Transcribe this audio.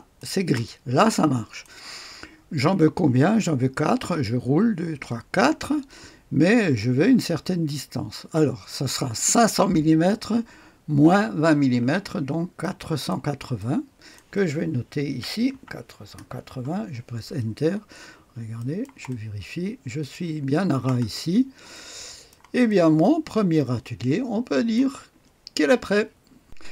c'est gris. Là, ça marche. J'en veux combien? J'en veux 4. Je roule 2, 3, 4. Mais je veux une certaine distance. Alors, ça sera 500 mm moins 20 mm, donc 480, que je vais noter ici. 480, je presse Enter. Regardez, je vérifie. Je suis bien à ras ici. Eh bien, mon premier atelier, on peut dire qu'il est prêt.